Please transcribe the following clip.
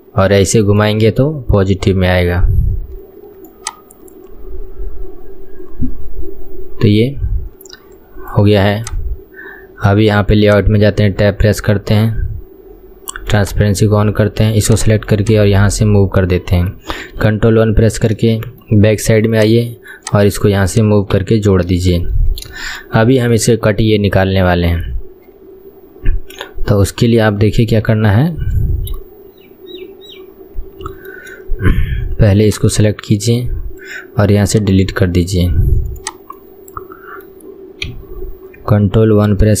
और ऐसे घुमाएंगे तो पॉजिटिव में आएगा। तो ये हो गया है। अभी यहाँ पे लेआउट में जाते हैं, टैब प्रेस करते हैं, ट्रांसपेरेंसी को ऑन करते हैं, इसको सेलेक्ट करके और यहाँ से मूव कर देते हैं। Ctrl+1 प्रेस करके बैक साइड में आइए और इसको यहाँ से मूव करके जोड़ दीजिए। अभी हम इसे कट ये निकालने वाले हैं, तो उसके लिए आप देखिए क्या करना है। पहले इसको सेलेक्ट कीजिए और यहाँ से डिलीट कर दीजिए। Ctrl+1 press